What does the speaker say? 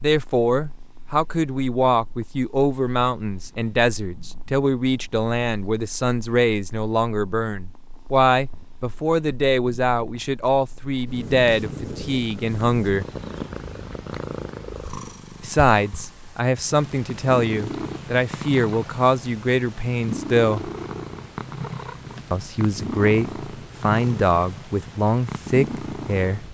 Therefore, how could we walk with you over mountains and deserts till we reached a land where the sun's rays no longer burn? Why, before the day was out we should all three be dead of fatigue and hunger. Besides, I have something to tell you that I fear will cause you greater pain still." He was a great, fine dog with long, thick hair.